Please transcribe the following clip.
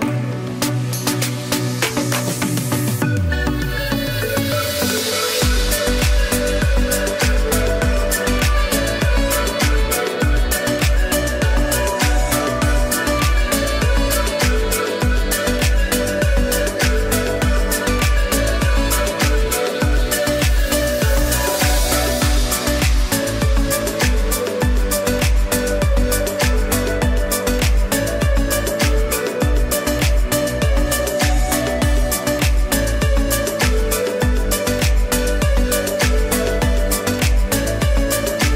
(no speech)